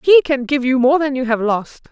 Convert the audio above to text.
He can give you more than you have lost.